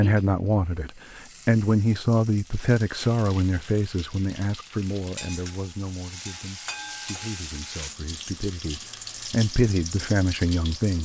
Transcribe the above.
and had not wanted it. And when he saw the pathetic sorrow in their faces when they asked for more and there was no more to give them, he hated himself for his stupidity, and pitied the famishing young thing.